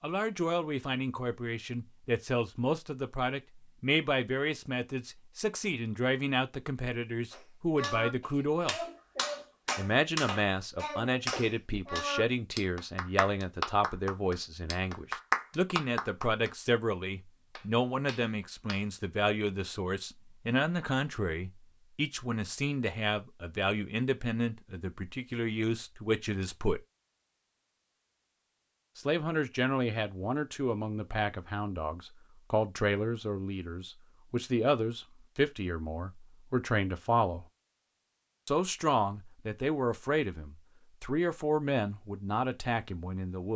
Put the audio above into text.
A large oil refining corporation that sells most of the product may by various methods succeed in driving out the competitors who would buy the crude oil. Imagine a mass of uneducated people shedding tears and yelling at the top of their voices in anguish. Looking at the products severally, no one of them explains the value of the source, and on the contrary, each one is seen to have a value independent of the particular use to which it is put. Slave hunters generally had one or two among the pack of hound dogs, called trailers or leaders, which the others, 50 or more, were trained to follow. So strong that they were afraid of him, 3 or 4 men would not attack him when in the woods.